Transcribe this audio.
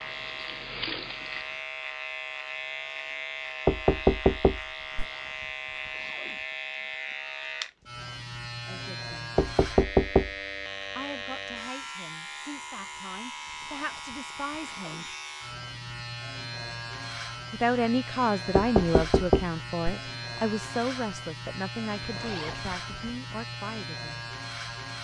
Without any cause that I knew of to account for it, I was so restless that nothing I could do attracted me or quieted me.